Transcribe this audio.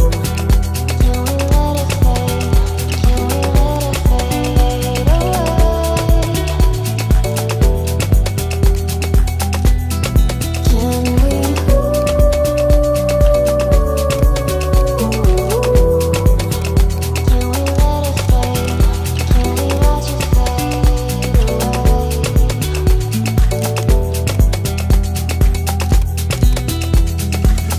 (no speech)